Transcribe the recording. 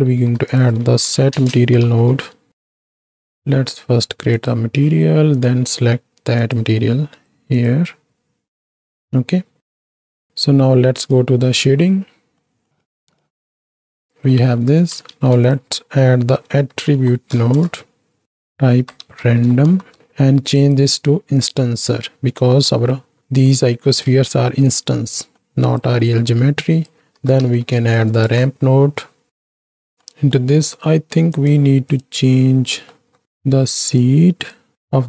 we're going to add the set material node. Let's first create a material, then select that material here. Okay, so now let's go to the shading. We have this. Now let's add the attribute node, type random, and change this to instancer, because these icospheres are instance, not a real geometry. Then we can add the ramp node into this. I think we need to change the seed of